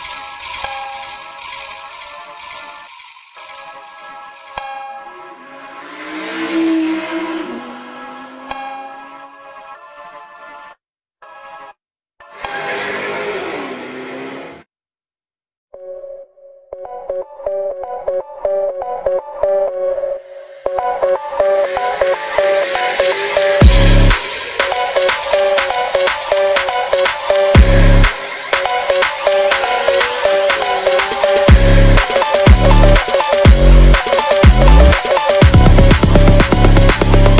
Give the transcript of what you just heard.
(no speech)